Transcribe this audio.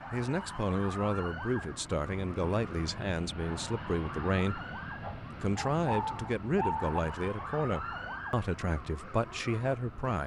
His next pony was rather a brute at starting, and Golightly's hands, being slippery with the rein, contrived to get rid of Golightly at a corner. Not attractive, but she had her pride.